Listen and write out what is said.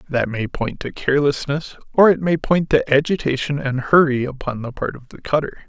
That may point to carelessness, or it may point to agitation and hurry upon the part of the cutter.